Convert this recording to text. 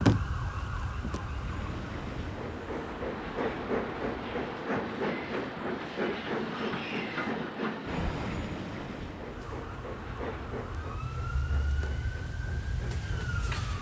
(no speech)